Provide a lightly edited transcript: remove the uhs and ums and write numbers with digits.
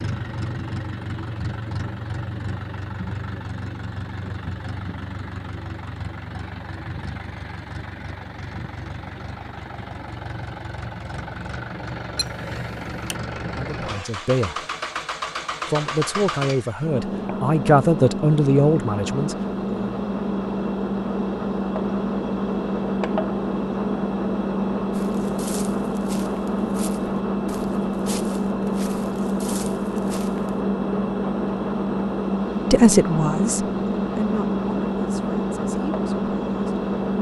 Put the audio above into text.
Of beer. From the talk I overheard, I gathered that under the old management, as it was,